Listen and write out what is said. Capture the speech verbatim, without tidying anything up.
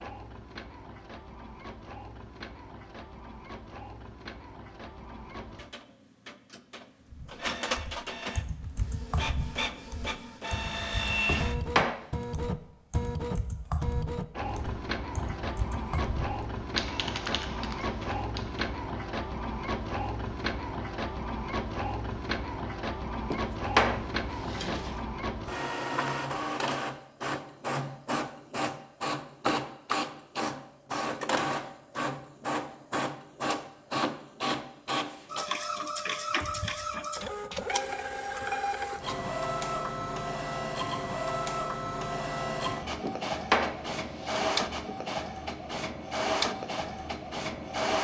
(no speech)